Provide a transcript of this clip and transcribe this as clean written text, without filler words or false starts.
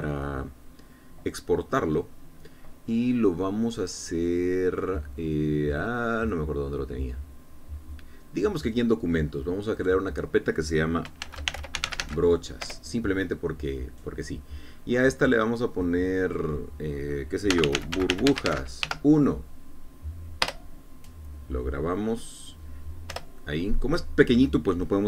a exportarlo y lo vamos a hacer no me acuerdo dónde lo tenía. Digamos que aquí en documentos vamos a crear una carpeta que se llama brochas, simplemente porque sí. Y a esta le vamos a poner qué sé yo, burbujas 1. Lo grabamos ahí. Como es pequeñito, pues no podemos